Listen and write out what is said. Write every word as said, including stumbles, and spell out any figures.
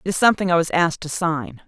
is something I was asked to sign.